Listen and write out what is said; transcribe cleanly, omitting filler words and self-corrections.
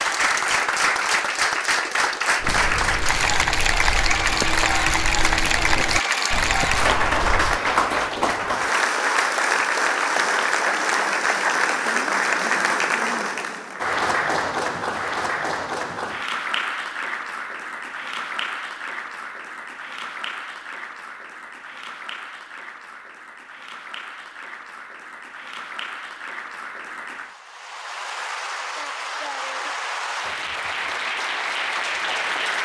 (no speech)